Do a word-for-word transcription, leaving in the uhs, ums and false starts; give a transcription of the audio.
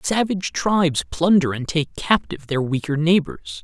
savage tribes plunder and take captive their weaker neighbors.